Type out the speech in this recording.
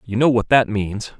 You know what that means.